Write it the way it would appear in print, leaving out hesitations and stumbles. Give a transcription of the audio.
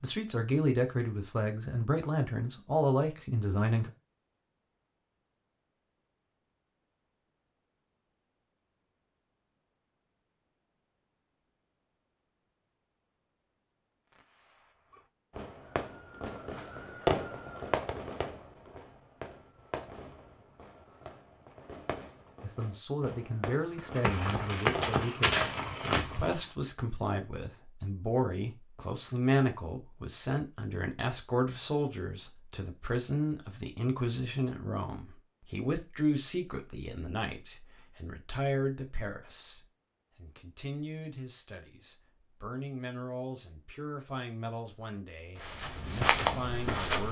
The streets are gaily decorated with flags and bright lanterns, all alike in design and with them so that they can barely stagger into the works they take. The request was complied with, and Borri, closely manacled, was sent under an escort of soldiers to the prison of the Inquisition at Rome. He withdrew secretly in the night, and retired to Paris, and continued his studies, burning minerals and purifying metals one day, and mystifying the world